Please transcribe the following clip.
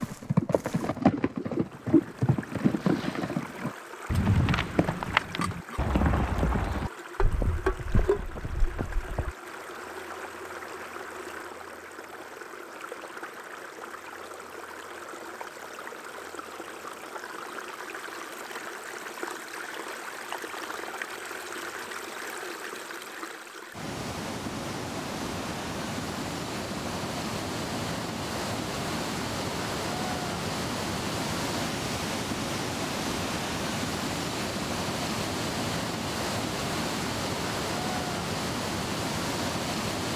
(no speech)